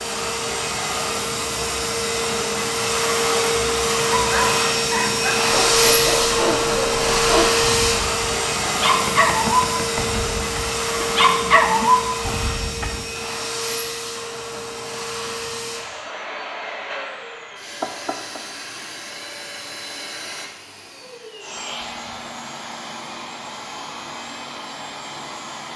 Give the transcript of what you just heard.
(no speech)